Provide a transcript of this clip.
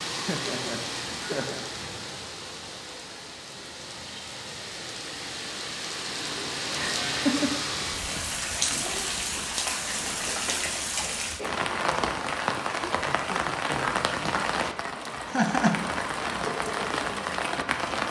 (no speech)